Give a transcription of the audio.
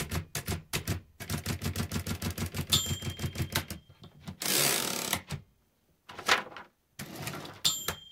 (no speech)